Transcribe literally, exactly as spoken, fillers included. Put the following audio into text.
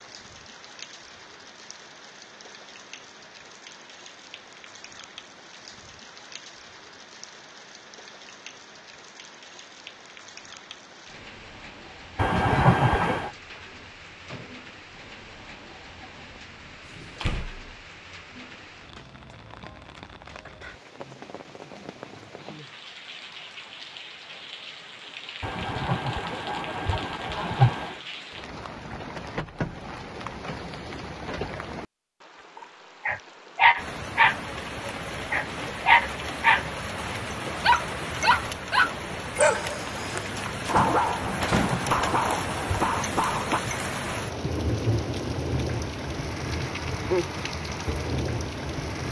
Mm.